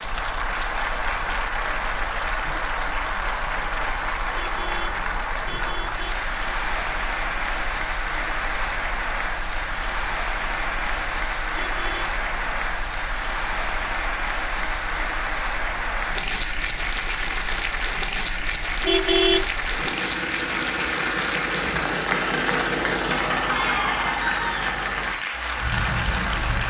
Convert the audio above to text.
(no speech)